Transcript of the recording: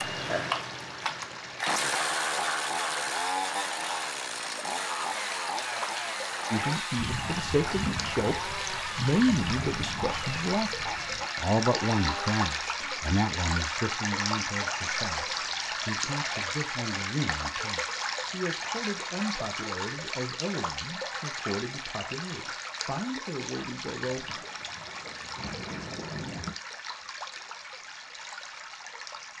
Even for the sake of the joke, maybe the discretion is left. All but one crashed, and that one was drifting down towards the south. He talked as if one of the room on top. He recorded unpopularity as everyone recorded the popularity. Find her, Lady Gogo.